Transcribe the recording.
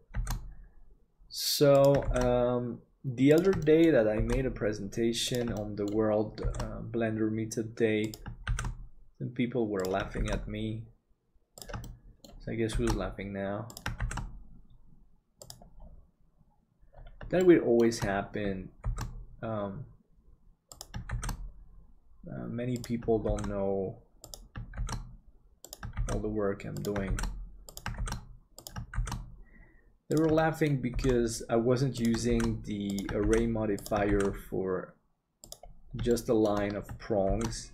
So the other day that I made a presentation on the World Blender Meetup Day, and people were laughing at me. So I guess who's laughing now? That will always happen. Many people don't know all the work I'm doing. They were laughing because I wasn't using the array modifier for just a line of prongs.